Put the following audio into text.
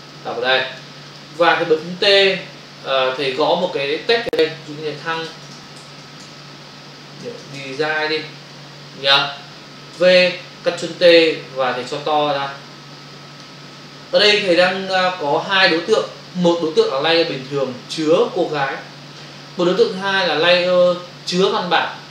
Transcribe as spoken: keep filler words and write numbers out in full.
Đọc ở đây. Và cái bấm T uh, thầy gõ một cái text ở đây, ví dụ như là thăng design đi nhá. V Ctrl T và thầy cho to ra. Ở đây thầy đang uh, có hai đối tượng, một đối tượng là layer bình thường chứa cô gái, một đối tượng thứ hai là layer chứa văn bản.